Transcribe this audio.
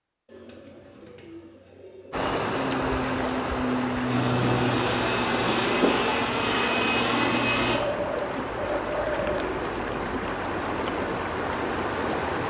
(no speech)